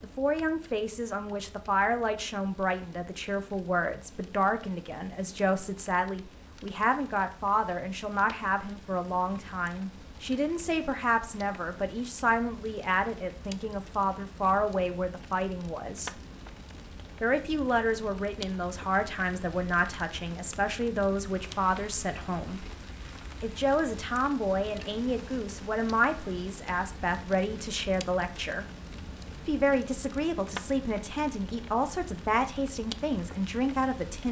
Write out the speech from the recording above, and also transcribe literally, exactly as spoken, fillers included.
The four young faces on which the firelight shone brightened at the cheerful words, but darkened again as Jo said sadly, "We haven't got father, and shall not have him for a long time." She didn't say perhaps never, but each silently added it, thinking of father far away where the fighting was. Very few letters were written in those hard times that were not touching, especially those which fathers sent home. "If Jo is a tomboy and Amy a goose, what am I, please?" asked Beth, ready to share the lecture. "It would be very disagreeable to sleep in a tent and eat all sorts of bad-tasting things and drink out of the tin